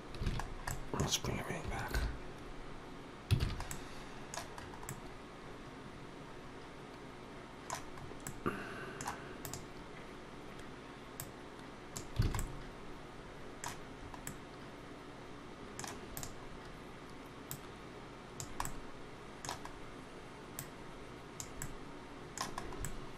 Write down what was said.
Let's bring everything back.